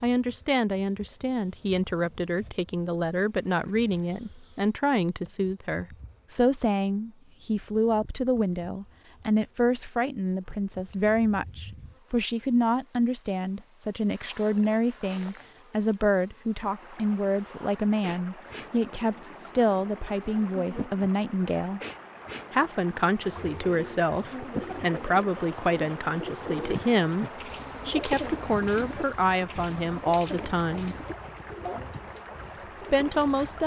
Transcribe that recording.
"I understand, he interrupted her, taking the letter, but not reading it, and trying to soothe her. So saying, he flew up to the window, and at first frightened the princess very much, for she could not understand such an extraordinary thing as a bird who talked in words like a man, yet kept still the piping voice of a nightingale. Half unconsciously to herself, and probably quite unconsciously to him, she kept a corner of her eye upon him all the time. "Bent almost